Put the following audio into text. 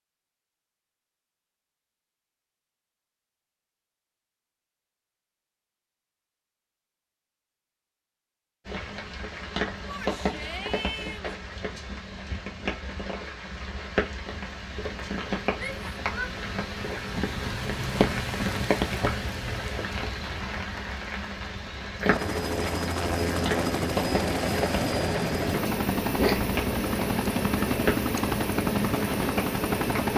(no speech)